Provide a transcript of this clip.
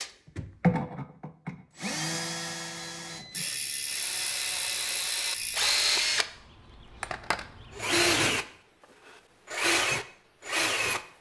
(no speech)